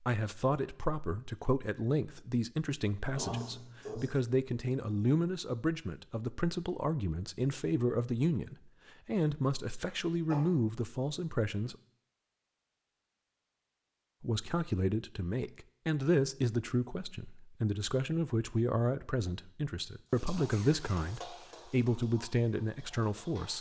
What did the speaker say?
I have thought it proper to quote at length these interesting passages, because they contain a luminous abridgment of the principal arguments in favor of the Union, and must effectually remove the false impressions was calculated to make. And this is the true question, in the discussion of which we are at present interested. A republic of this kind, able to withstand an external force,